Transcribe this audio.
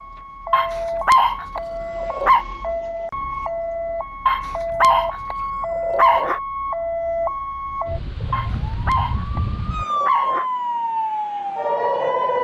(no speech)